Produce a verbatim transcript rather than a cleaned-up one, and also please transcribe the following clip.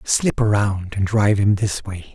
slip around and drive him this way.